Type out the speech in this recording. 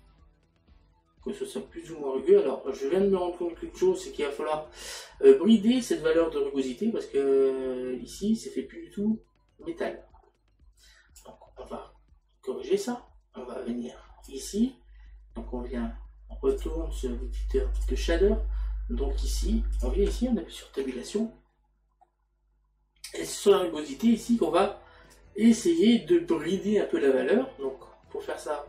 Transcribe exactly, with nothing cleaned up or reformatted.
que ce soit plus ou moins rugueux. Alors, je viens de me rendre compte qu'une chose, c'est qu'il va falloir euh, brider cette valeur de rugosité, parce que euh, ici, c'est fait plus du tout métal. Donc, on va corriger ça. On va venir ici. Donc, on vient, on retourne sur l'éditeur de shader. Donc ici, on vient ici, on appuie sur tabulation. Et c'est sur la rugosité ici qu'on va essayer de brider un peu la valeur. Donc, pour faire ça,